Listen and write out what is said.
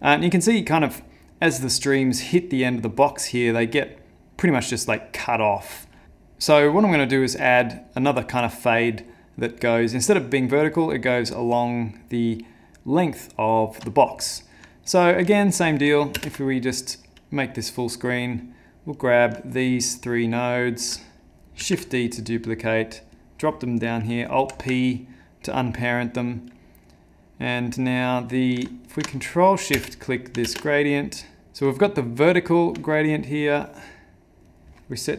And you can see kind of as the streams hit the end of the box here, they get pretty much just like cut off. So what I'm going to do is add another kind of fade that goes, instead of being vertical, it goes along the length of the box. So again, same deal. If we just make this full screen, we'll grab these 3 nodes, Shift D to duplicate, drop them down here, Alt P to unparent them. And now if we Control Shift click this gradient, so we've got the vertical gradient here. We set